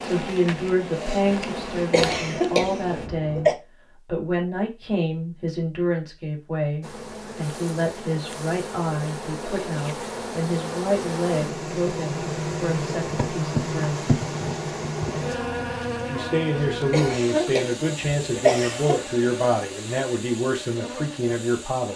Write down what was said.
So he endured the pangs of starvation all that day, but when night came, his endurance gave way, and he let his right eye be put out, and his right leg broken for a second piece of bread. If you stay in your saloon, you stand a good chance of getting a bullet through your body, and that would be worse than the creaking of your pottle.